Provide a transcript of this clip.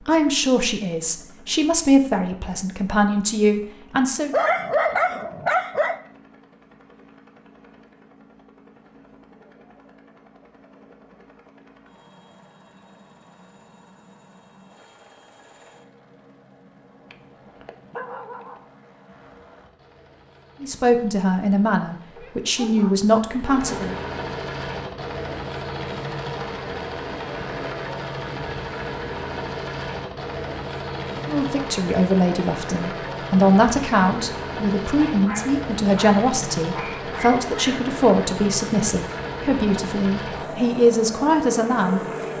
"I am sure she is. She must be a very pleasant companion to you, and so..." He had spoken to her in a manner which she knew was not compatible victory over Lady Lufton, and on that account, with a prudence equal to her generosity, felt that she could afford to be submissive. Her beautifully. He is as quiet as a lamb,